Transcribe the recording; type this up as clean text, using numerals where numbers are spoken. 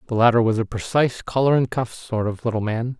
The latter was a precise collar and cuffs sort of little man,